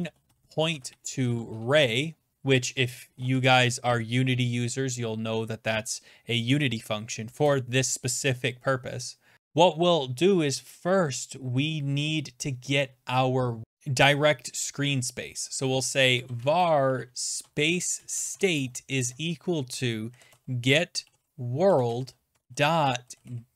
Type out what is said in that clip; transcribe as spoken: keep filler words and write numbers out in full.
point to ray, which if you guys are Unity users, you'll know that that's a Unity function for this specific purpose. What we'll do is first we need to get our direct screen space. So we'll say var space state is equal to get world dot